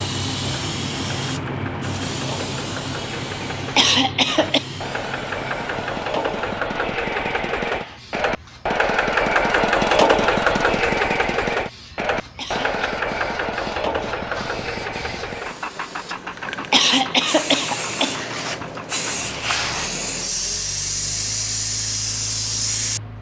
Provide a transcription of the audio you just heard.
(no speech)